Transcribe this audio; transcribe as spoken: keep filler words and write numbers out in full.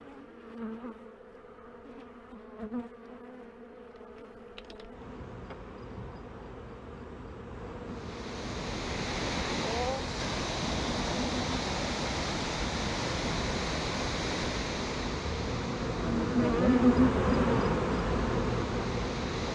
(no speech)